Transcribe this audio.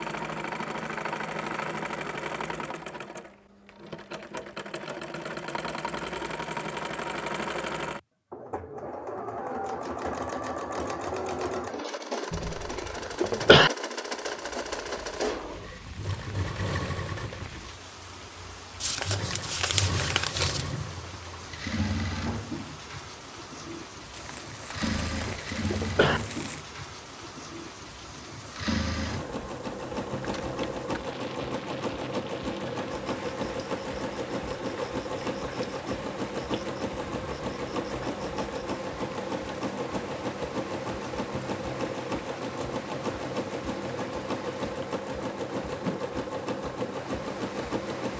(no speech)